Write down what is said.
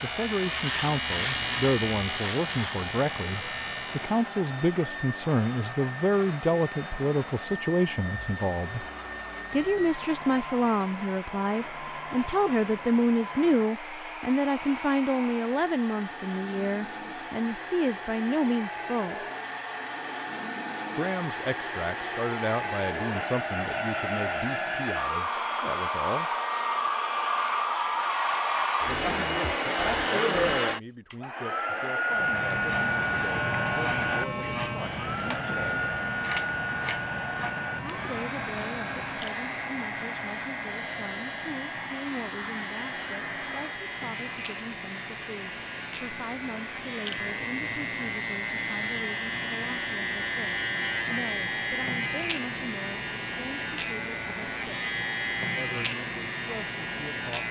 The Federation Council, they're the ones we're working for directly, the Council's biggest concern is the very delicate political situation that's involved. "Give your mistress my salam," he replied, "and tell her that the moon is new, and that I can find only 11 months in the year, and the sea is by no means full." Graham's extract started out by doing something that you could make beef tea out of, that was all. Me between trips to feel finally like what I need to go Halfway the day of this present the message has his little son, who, seeing what was in the basket, begged his father to give him some of the food. For 5 months he labored indefatigably to find a reason for the laughter of their trip. "No, but I am very much annoyed that strange behavior prevents this." However, it was just as he had thought